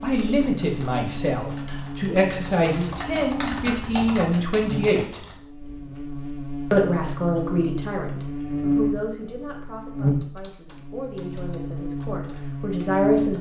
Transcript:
I limited myself to exercises 10, 15, and 28. Rascal and a greedy tyrant, whom those who did not profit by his vices or the enjoyments of his court were desirous of